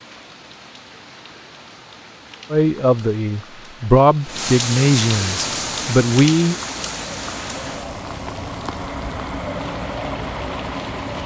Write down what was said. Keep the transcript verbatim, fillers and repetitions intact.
Joy of the Brobdingnagians, but we